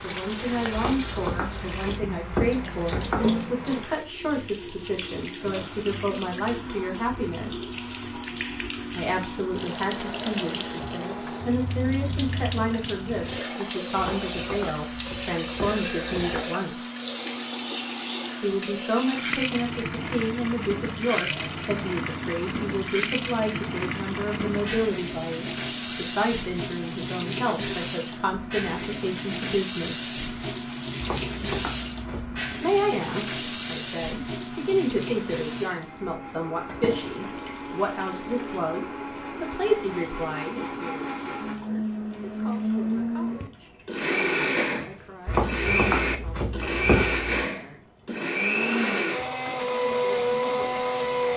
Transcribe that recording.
The one thing I longed for, the one thing I prayed for, was to cut short this petition so as to devote my life to your happiness. I absolutely had to see you, she said, and the serious and set line of her lips, as he saw under the veil, transformed his mood at once. He would be so much taken up with the King and the Duke of York that he is afraid he will disoblige a great number of the nobility by it, besides injuring his own health by such constant application to business. "May I ask," I said, beginning to think that his yarn smelt somewhat fishy, "what house this was?" "The place," he replied, as wearily as he could, "is called Former College." I cried, "Well, this is there."